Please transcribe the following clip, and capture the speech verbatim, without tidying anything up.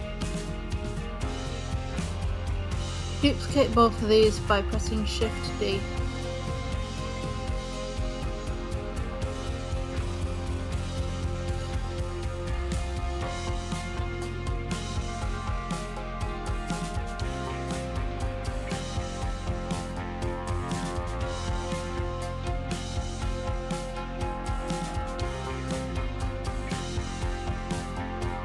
Duplicate both of these by pressing Shift D.